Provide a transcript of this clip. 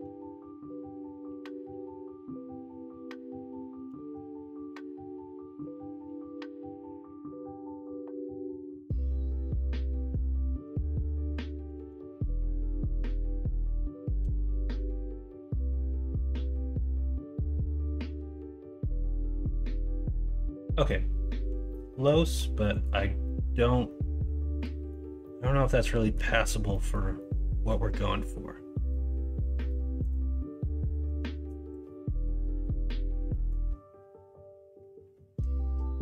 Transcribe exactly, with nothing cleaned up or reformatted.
Okay, close, but I don't, I don't know if that's really passable for what we're going for.